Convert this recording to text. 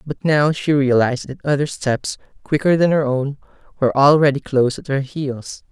But now she realized that other steps, quicker than her own, were already close at her heels.